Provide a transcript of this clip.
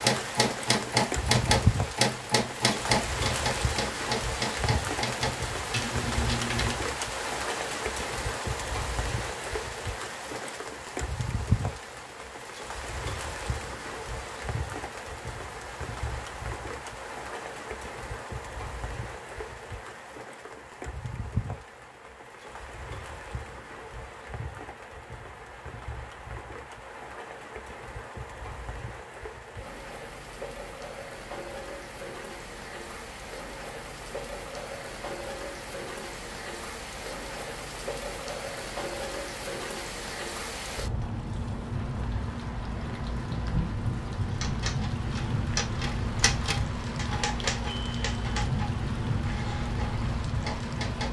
(no speech)